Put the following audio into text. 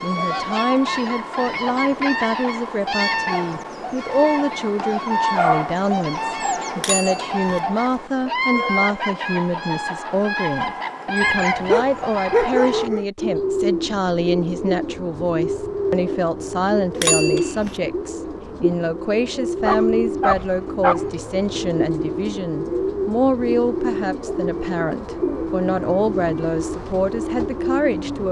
In her time she had fought lively battles of repartee with all the children from Charlie downwards. Janet humoured Martha, and Martha humoured Mrs. Orgreave. "You come tonight, or I perish in the attempt," said Charlie in his natural voice, and he felt silently on these subjects. In loquacious families, Bradlaugh caused dissension and division, more real perhaps than apparent, for not all Bradlaugh's supporters had the courage to